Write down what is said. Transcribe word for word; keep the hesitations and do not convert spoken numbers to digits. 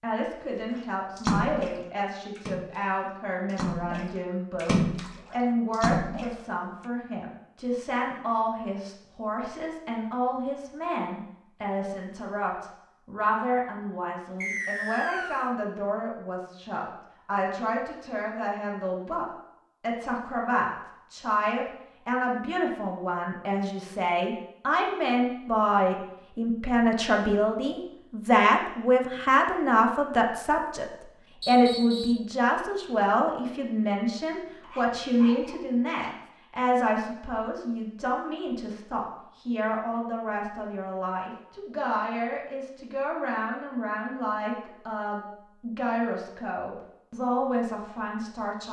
Alice couldn't help smiling as she took out her memorandum book and worked a sum for him. To send all his horses and all his men, Alice interrupted, rather unwisely. And when I found the door was shut, I tried to turn the handle, but it's a cravat, child, and a beautiful one, as you say. I meant by impenetrability that we've had enough of that subject, and it would be just as well if you'd mention what you mean to do next, as I suppose you don't mean to stop here all the rest of your life. To gyre is to go round and round like a gyroscope. It's always a fine start